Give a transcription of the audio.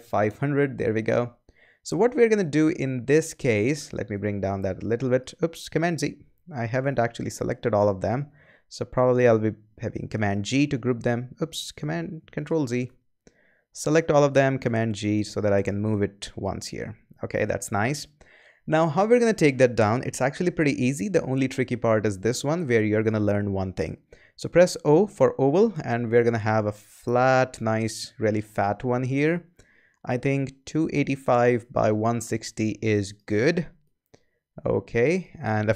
500. There we go. So what we're going to do in this case, let me bring down that a little bit. Oops, Command Z. I haven't actually selected all of them. So probably I'll be having Command G to group them. Oops, Control Z. Select all of them, Command G, so that I can move it once here. Okay, that's nice. Now, how we're going to take that down, it's actually pretty easy. The only tricky part is this one, where you're going to learn one thing. So press O for oval, and we're going to have a flat, nice, really fat one here. I think 285 by 160 is good. Okay, and